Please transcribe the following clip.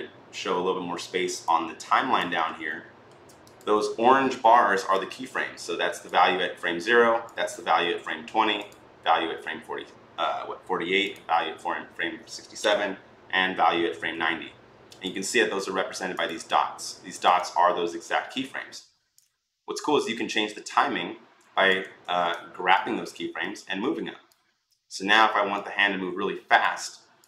show a little bit more space on the timeline down here. Those orange bars are the keyframes. So that's the value at frame 0, that's the value at frame 20, value at frame 48, value at frame 67, and value at frame 90. And you can see that those are represented by these dots. These dots are those exact keyframes. What's cool is you can change the timing by grabbing those keyframes and moving them. So now if I want the hand to move really fast,